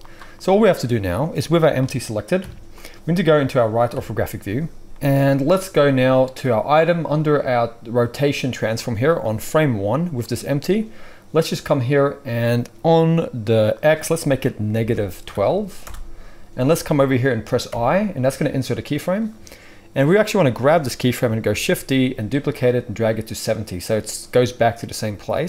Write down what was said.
So all we have to do now is, with our empty selected, we need to go into our right orthographic view, and let's go now to our item under our rotation transform here on frame 1 with this empty. Let's just come here and on the X, let's make it -12. And let's come over here and press I, and that's going to insert a keyframe. And we actually want to grab this keyframe and go Shift D and duplicate it and drag it to 70. So it goes back to the same place.